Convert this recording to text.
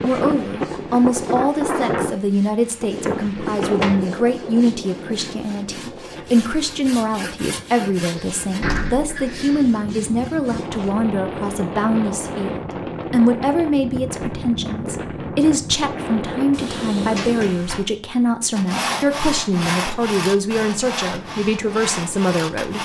Moreover, almost all the sects of the United States are comprised within the great unity of Christianity, and Christian morality is everywhere the same. Thus, the human mind is never left to wander across a boundless field, and whatever may be its pretensions, it is checked from time to time by barriers which it cannot surmount. You're questioning on the party of those we are in search of, maybe traversing some other road.